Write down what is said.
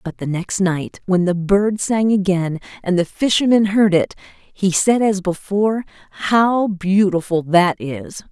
But the next night, when the bird sang again and the fisherman heard it, he said as before, "How beautiful that is!"